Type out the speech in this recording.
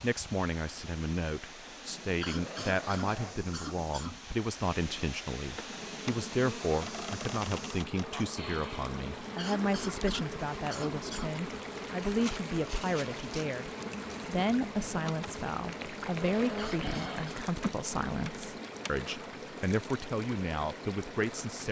Next morning I sent him a note stating that I might have been in the wrong, but it was not intentionally. He was therefore, I could not help thinking, too severe upon me. I have my suspicions about that oldest twin. I believe he'd be a pirate if he dared. Then a silence fell. A very creepy, uncomfortable silence. And therefore tell you now that with great sincerity